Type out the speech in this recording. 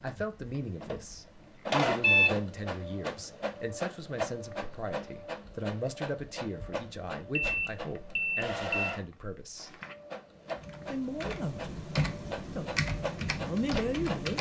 I felt the meaning of this, even in my then tender years, and such was my sense of propriety, that I mustered up a tear for each eye, which, I hope, answered the intended purpose. Tell me where you live.